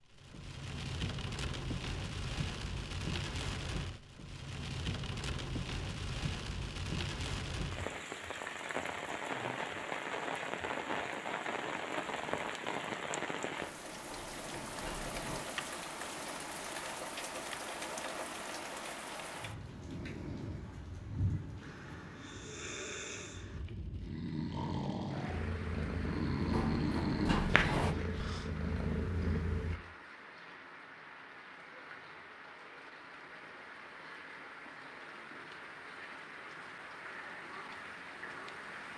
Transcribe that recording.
(no speech)